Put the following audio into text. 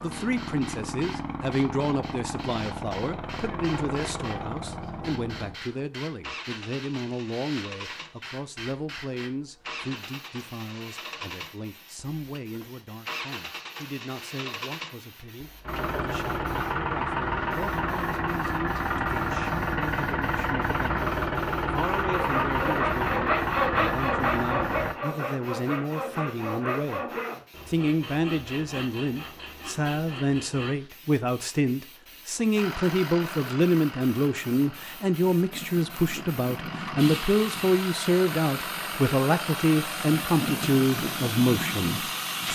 The three princesses, having drawn up their supply of flour, put it into their storehouse and went back to their dwelling. It led him on a long way across level plains, through deep defiles, and at length some way into a dark forest. He did not say what was a pity, but shouted far away from where he was going, whether there was any more fighting on the way. Singing bandages and lint, salve and cerate without stint, singing plenty both of liniment and lotion, and your mixtures pushed about, and the pills for you served out with alacrity and promptitude of motion.